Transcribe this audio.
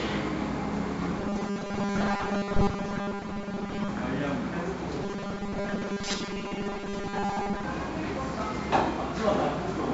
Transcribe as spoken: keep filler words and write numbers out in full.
(no speech)